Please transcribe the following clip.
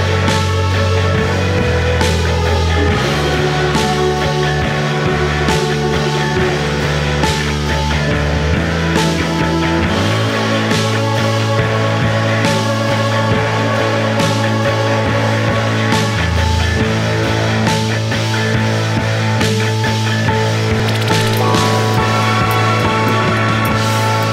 (no speech)